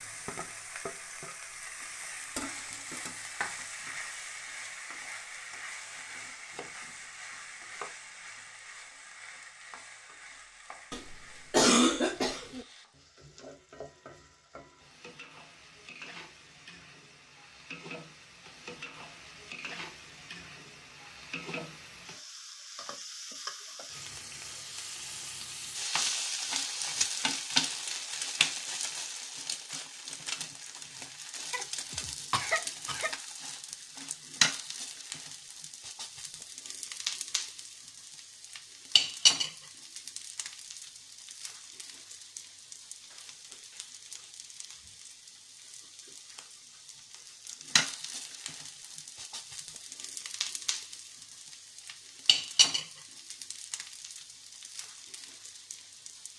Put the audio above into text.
(no speech)